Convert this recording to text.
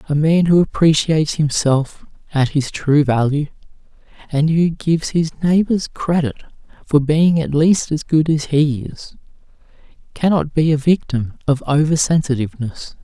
A man who appreciates himself at his true value, and who gives his neighbours credit for being at least as good as he is, cannot be a victim of oversensitiveness.